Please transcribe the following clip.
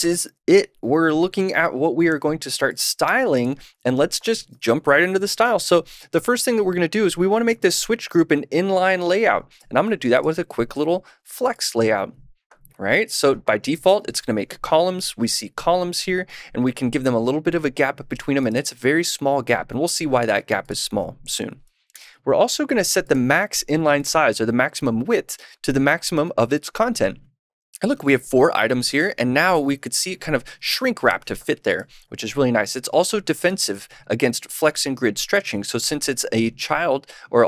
is it. We're looking at what we are going to start styling, and let's just jump right into the style. So the first thing that we're going to do is we want to make this switch group an inline layout, and I'm going to do that with a quick little flex layout. Right? So by default, it's going to make columns. We see columns here, and we can give them a little bit of a gap between them, and it's a very small gap, and we'll see why that gap is small soon. We're also going to set the max inline size, or the maximum width, to the maximum of its content. And look, we have 4 items here, and now we could see it kind of shrink wrap to fit there, which is really nice. It's also defensive against flex and grid stretching. So since it's a child or